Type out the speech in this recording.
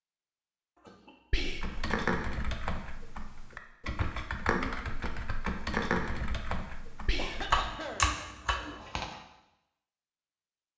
B. B.